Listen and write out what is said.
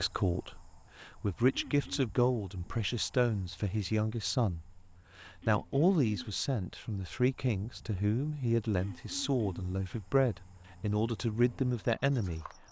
king's court, with rich gifts of gold and precious stones for his youngest son. Now all these were sent from the 3 kings to whom he had lent his sword and loaf of bread, in order to rid them of their enemy